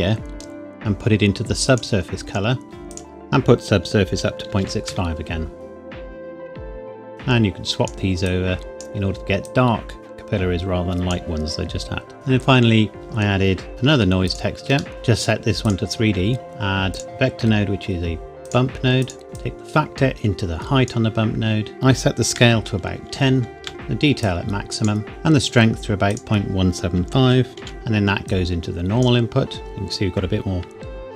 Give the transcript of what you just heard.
here and put it into the subsurface color and put subsurface up to 0.65 again. And you can swap these over in order to get dark capillaries rather than light ones they just had. And then finally I added another noise texture, just set this one to 3D, add vector node which is a bump node, take the factor into the height on the bump node. I set the scale to about 10, the detail at maximum, and the strength to about 0.175, and then that goes into the normal input. You can see we've got a bit more